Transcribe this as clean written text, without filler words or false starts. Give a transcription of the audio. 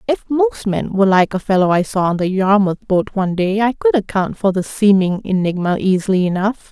If most men were like a fellow I saw on the Yarmouth boat one day, I could account for the seeming enigma easily enough.